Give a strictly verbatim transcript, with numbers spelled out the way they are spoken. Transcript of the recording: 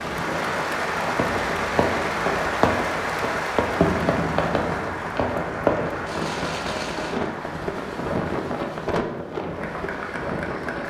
(no speech)